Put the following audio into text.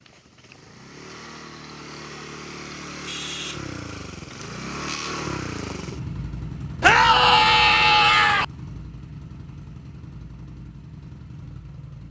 (no speech)